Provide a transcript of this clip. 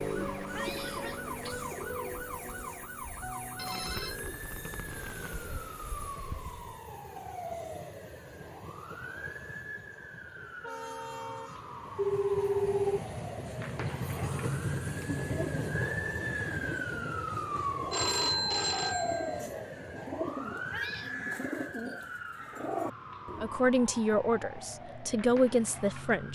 According to your orders, to go against the French,